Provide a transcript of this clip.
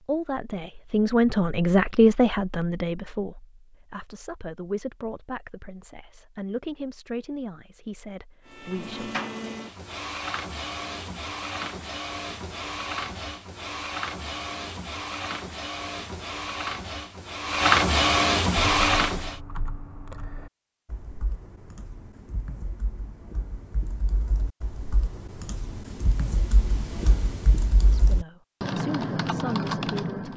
All that day things went on exactly as they had done the day before. After supper the wizard brought back the princess, and looking him straight in the eyes, he said, "We shall..."